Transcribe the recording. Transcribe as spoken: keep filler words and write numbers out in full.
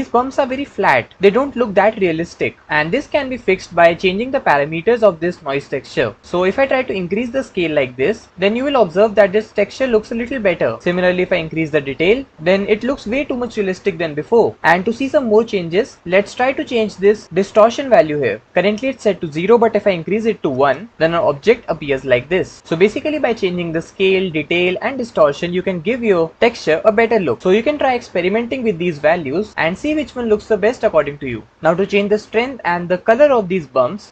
bumps are very flat. They don't look that realistic, and this can be fixed by changing the parameters of this noise texture. So if I try to increase the scale like this, then you will observe that this texture looks a little better. Similarly, if I increase the detail, then it looks way too much realistic than before. And to see some more changes, let's try to change this distortion value here. Currently it's set to zero, but if I increase it to one, then our object appears like this. So basically by changing the scale, detail and distortion, you can give your texture a better look. So you can try experimenting with these values and see which one looks the best according to you. Now to change the strength and the color of these bumps,